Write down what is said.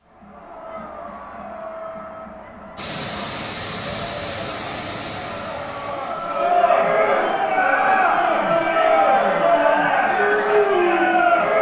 (no speech)